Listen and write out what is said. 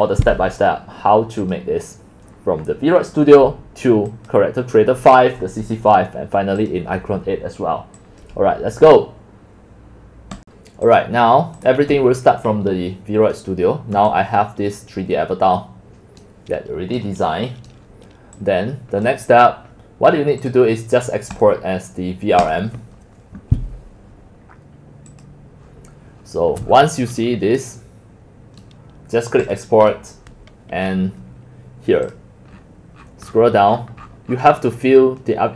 the step-by-step how to make this from the VRoid Studio to Character Creator 5, the CC5, and finally in Icon 8 as well. Alright, let's go. Alright, now everything will start from the VRoid Studio. Now I have this 3D avatar that already designed. Then the next step, what you need to do is just export as the VRM. So once you see this, just click export, and here scroll down. You have to fill the